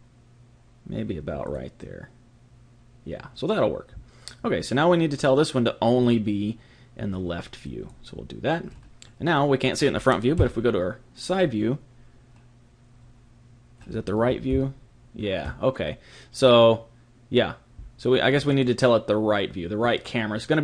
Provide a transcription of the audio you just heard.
Maybe about right there. Yeah, so that'll work. Okay, so now we need to tell this one to only be in the left view. So we'll do that. And now we can't see it in the front view, but if we go to our side view, is that the right view? Yeah, okay. So, yeah. So I guess we need to tell it the right view, the right camera. It's going to